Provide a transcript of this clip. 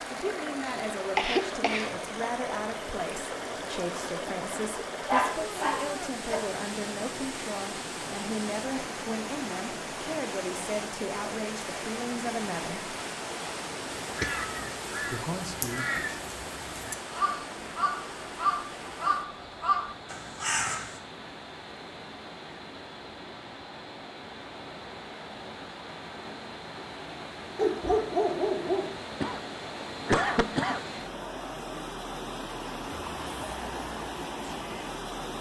If you mean that as a reproach to me, it's rather out of place, chafed Sir Francis, whose fits of ill temper were under no control, and who never, when in them, cared what he said to outrage the feelings of another.